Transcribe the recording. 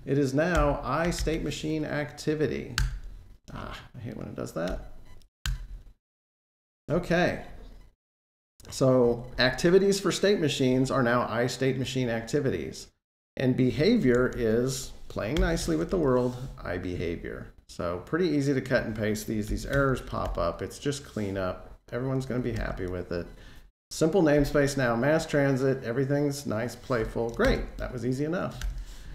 It is now iStateMachine activity. I hate when it does that. Okay. So activities for state machines are now iStateMachine activities. And behavior is playing nicely with the world, iBehavior. So pretty easy to cut and paste these. These errors pop up. It's just cleanup. Everyone's going to be happy with it. Simple namespace now, mass transit, everything's nice, playful. Great, that was easy enough.